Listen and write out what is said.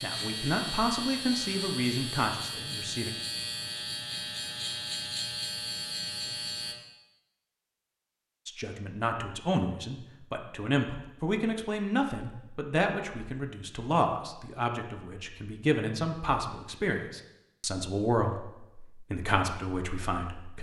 Now, we cannot possibly conceive a reason consciously receiving. Its judgment not to its own reason, but to an input. For we can explain nothing but that which we can reduce to laws, the object of which can be given in some possible experience, sensible world, in the concept of which we find